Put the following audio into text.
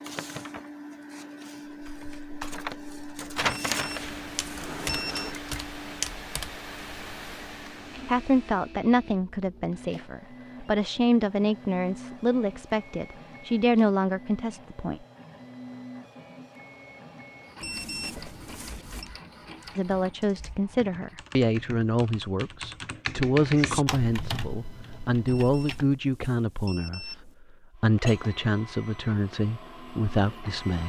Catherine felt that nothing could have been safer, but ashamed of an ignorance little expected, she dared no longer contest the point. Isabella chose to consider her. Creator and all his works, to us incomprehensible, and do all the good you can upon earth, and take the chance of eternity without dismay.